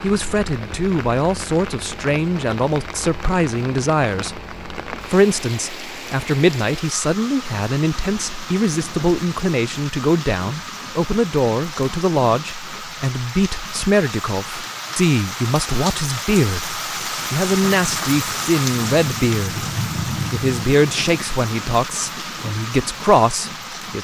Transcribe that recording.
He was fretted, too, by all sorts of strange and almost surprising desires. For instance, after midnight he suddenly had an intense, irresistible inclination to go down, open the door, go to the lodge, and beat Smerdykov. See, you must watch his beard. He has a nasty, thin, red beard. If his beard shakes when he talks, when he gets cross, it